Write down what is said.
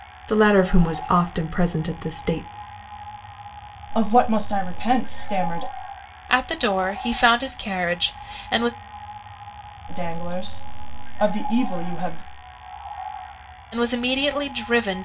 the latter of whom was often present at this state. "Of what must I repent?" stammered. At the door he found his carriage, and with Danglars, "of the evil you have," and was immediately driven